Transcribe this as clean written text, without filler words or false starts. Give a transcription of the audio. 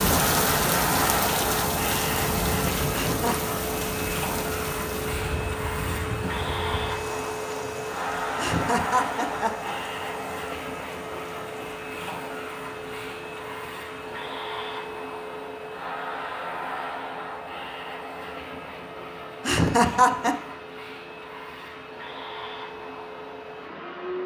(no speech)